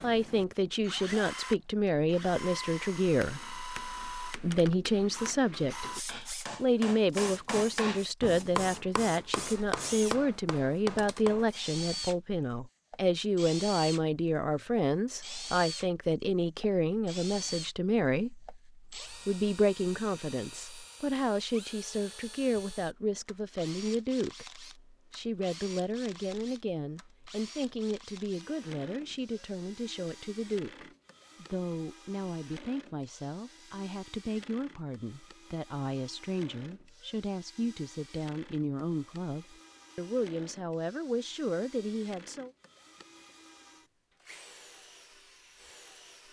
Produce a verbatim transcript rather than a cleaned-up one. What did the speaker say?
I think that you should not speak to Mary about Mister Tregear." Then he changed the subject. Lady Mabel, of course, understood that after that she could not say a word to Mary about the election at Polpenno. As you and I, my dear, are friends, I think that any carrying of a message to Mary would be breaking confidence. But how should she serve Tregear without risk of offending the Duke? She read the letter again and again, and thinking it to be a good letter, she determined to show it to the Duke. "Though, now I bethink myself, I have to beg your pardon, that I, a stranger, should ask you to sit down in your own club." Sir Williams, however, was sure that he had so